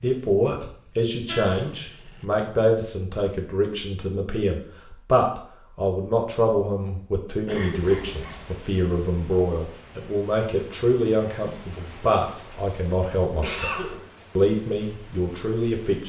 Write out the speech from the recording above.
Therefore, as you change, make Davison take a direction to Nepean, but I would not trouble him with too many directions, for fear of embroil. It will make it truly uncomfortable, but I cannot help myself. Believe me, your truly affectionate